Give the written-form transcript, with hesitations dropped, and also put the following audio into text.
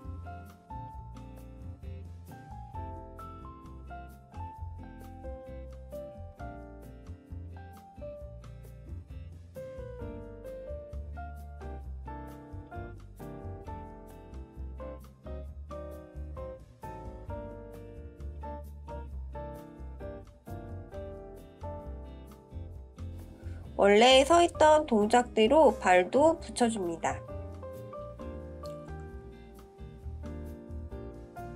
원래 서 있던 동작대로 발도 붙여줍니다.